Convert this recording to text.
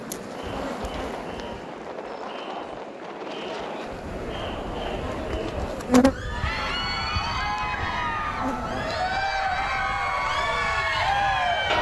(no speech)